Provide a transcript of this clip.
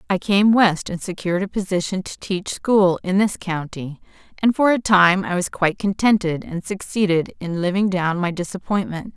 I came west and secured a position to teach school in this county, and for a time I was quite contented and succeeded in living down my disappointment.